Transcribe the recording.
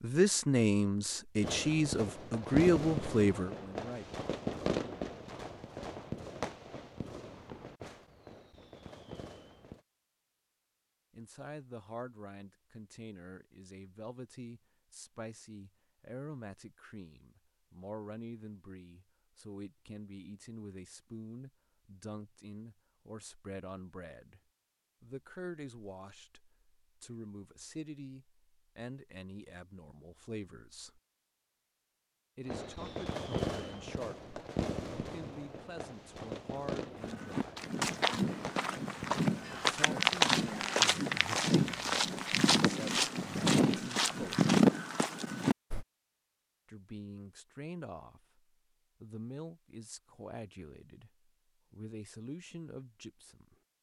This names a cheese of agreeable flavor when ripe. Inside the hard rind container is a velvety, spicy, aromatic cream, more runny than brie, so it can be eaten with a spoon, dunked in, or spread on bread. The curd is washed to remove acidity and any abnormal flavors. It is chocolate colored and sharp, distinctly pleasant when hard and dry. Salty after being strained off, the milk is coagulated with a solution of gypsum.